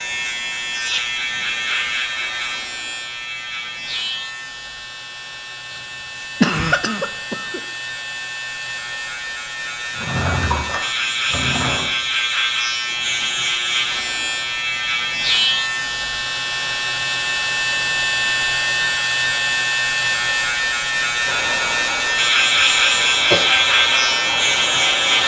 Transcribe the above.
(no speech)